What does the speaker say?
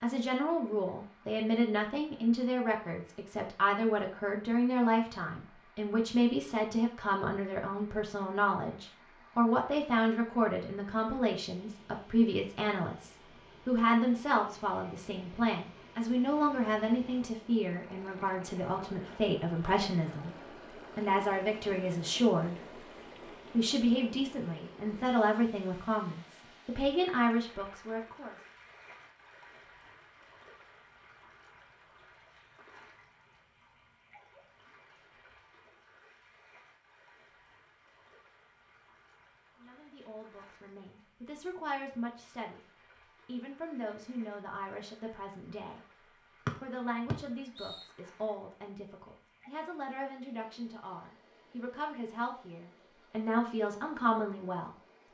As a general rule they admitted nothing into their records except either what occurred during their lifetime, and which may be said to have come under their own personal knowledge, or what they found recorded in the compilations of previous annalists, who had themselves followed the same plan. As we no longer have anything to fear in regard to the ultimate fate of Impressionism, and as our victory is assured, we should behave decently and settle everything with calmness. The pagan Irish books were, of course, none of the old books remain, but this requires much study, even from those who know the Irish of the present day, for the language of these books is old and difficult. He has a letter of introduction to R. He recovered his health here, and now feels uncommonly well.